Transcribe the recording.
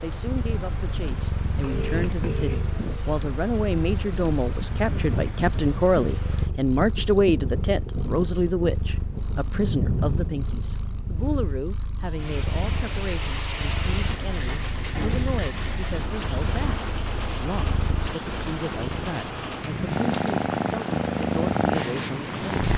They soon gave up the chase and returned to the city, while the runaway majordomo was captured by Captain Corley and marched away to the tent of Rosalie the Witch, a prisoner of the Pinkies. The Boolooroo, having made all preparations to receive the enemy, was annoyed because they held back. Lock put the key was outside, as the Pooh's case seldom let Dorothy get away from his tent.